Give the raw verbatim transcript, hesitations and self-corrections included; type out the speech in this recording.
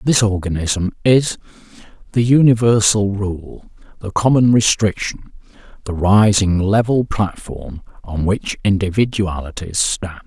This organism is the universal rule, the common restriction, the rising level platform on which individualities stand.